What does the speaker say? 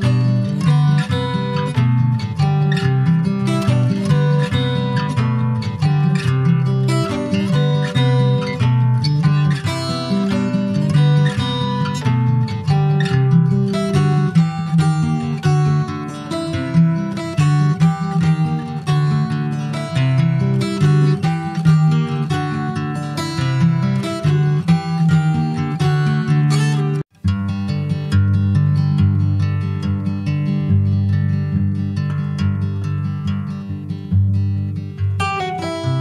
(no speech)